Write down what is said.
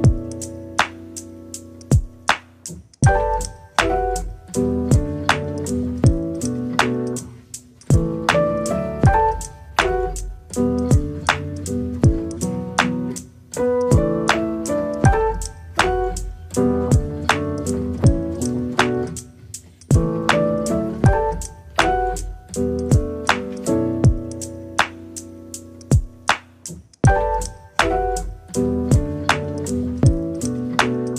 (no speech)